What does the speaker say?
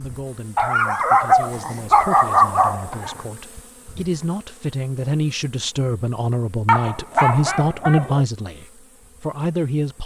The golden turned because he was the most courteous knight in Arthur's court. It is not fitting that any should disturb an honorable knight from his thought unadvisedly, for either he is